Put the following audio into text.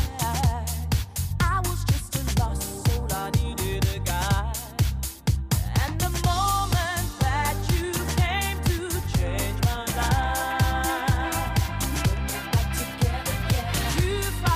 (no speech)